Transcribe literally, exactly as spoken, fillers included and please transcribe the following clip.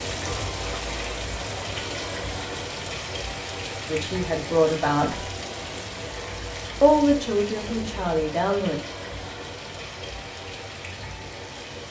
which had brought about all the children from Charlie downward.